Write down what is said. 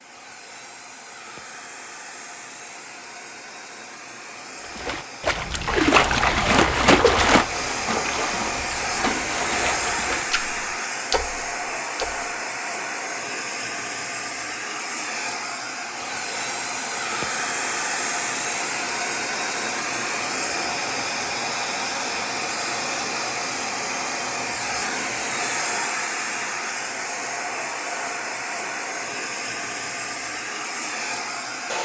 (no speech)